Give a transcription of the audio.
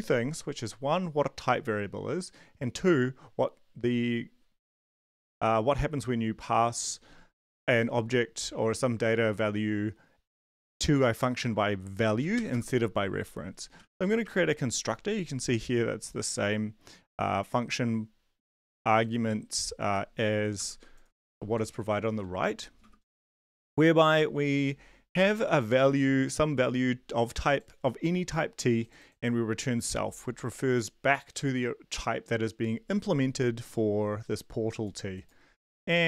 things, which is 1, what a type variable is, and 2, what happens when you pass an object or some data value to a function by value instead of by reference. I'm going to create a constructor. You can see here that's the same function arguments as what is provided on the right, whereby we have a value, some value of any type t, and we return self, which refers back to the type that is being implemented for this portal t.